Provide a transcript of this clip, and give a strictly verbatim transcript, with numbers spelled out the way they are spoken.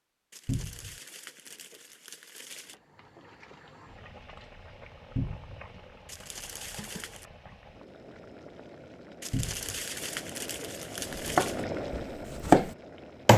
(no speech)